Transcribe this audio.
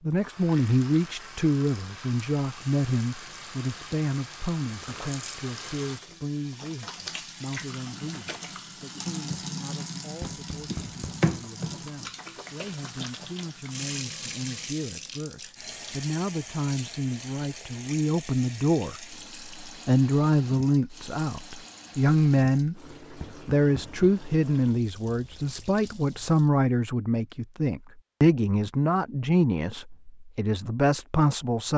The next morning he reached Two Rivers, and Jacques met him with a span of ponies attached to a queer spring vehicle mounted on wheels that seemed out of all proportion to the beauty of the town. Ray had been too much amazed to interfere at first, but now the time seemed ripe to reopen the door and drive the lynx out. Young men, there is truth hidden in these words, despite what some writers would make you think. Digging is not genius. It is the best possible